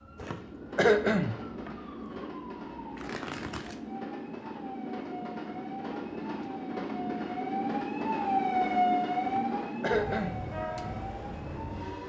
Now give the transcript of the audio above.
(no speech)